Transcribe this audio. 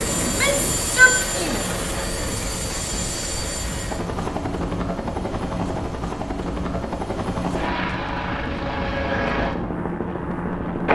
Mr. Peanut.